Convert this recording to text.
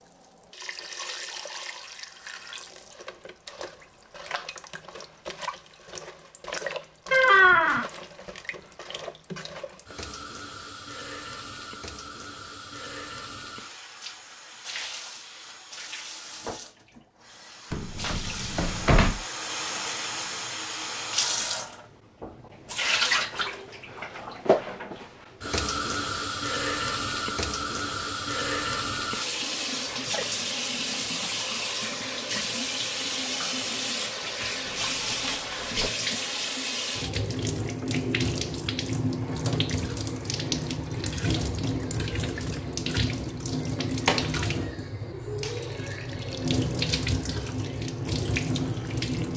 (no speech)